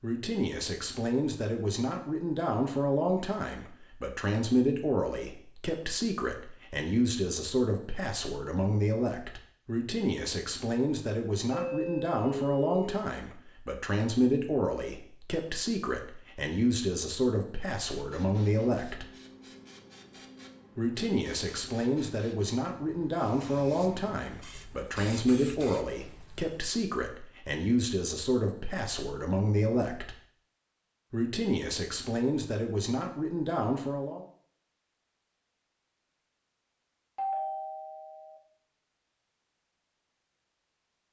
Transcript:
Rutinius explains that it was not written down for a long time, but transmitted orally, kept secret, and used as a sort of password among the elect. Rutinius explains that it was not written down for a long time, but transmitted orally, kept secret, and used as a sort of password among the elect. Rutinius explains that it was not written down for a long time, but transmitted orally, kept secret, and used as a sort of password among the elect. Rutinius explains that it was not written down for a long